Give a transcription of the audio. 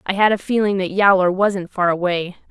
I had a feeling that Yowler wasn't far away.